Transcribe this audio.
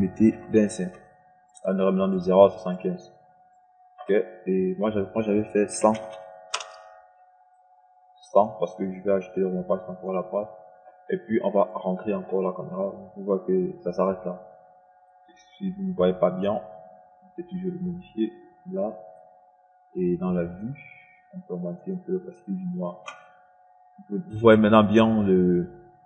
mettez 25 en ne ramenant de 0 à 75. Ok, et moi j'avais fait 100 parce que je vais ajouter mon patch encore la phrase. Et puis on va rentrer encore la caméra. Vous voyez que ça s'arrête là. Si vous ne voyez pas bien, peut-être que je vais le modifier là. Et dans la vue, on peut augmenter un peu l'opacité du noir. Vous voyez maintenant bien